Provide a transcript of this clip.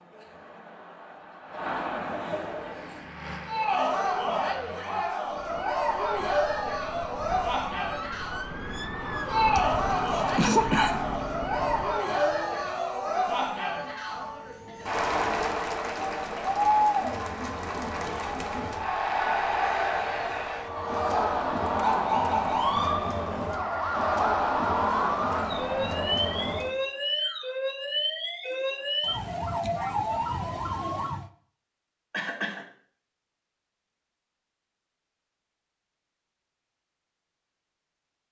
(no speech)